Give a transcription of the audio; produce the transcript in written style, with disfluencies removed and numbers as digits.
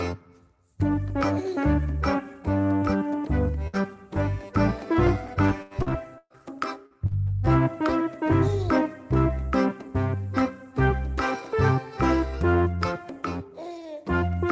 (no speech)